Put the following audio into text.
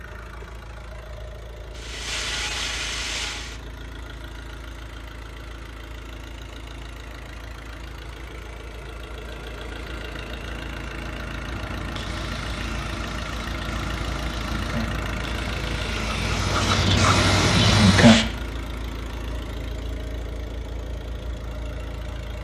(no speech)